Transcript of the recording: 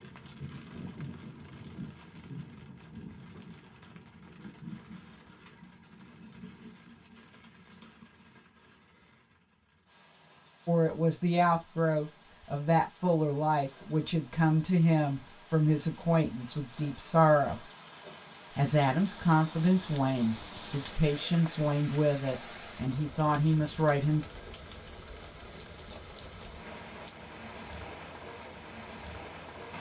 For it was the outgrowth of that fuller life which had come to him from his acquaintance with deep sorrow. As Adam's confidence waned, his patience waned with it, and he thought he must write him.